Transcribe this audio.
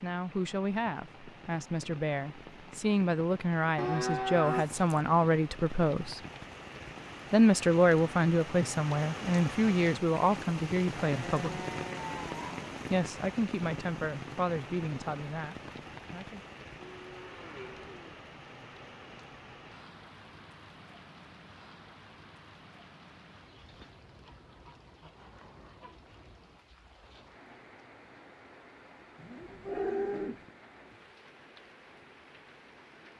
"Now, who shall we have?" asked Mr. Bear, seeing by the look in her eye that Mrs. Joe had someone all ready to propose. "Then Mr. Lorry will find you a place somewhere, and in a few years we will all come to hear you play in public." "Yes, I can keep my temper. Father's beating taught me that."